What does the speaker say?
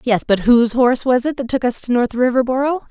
Yes, but whose horse was it that took us to North Riverboro?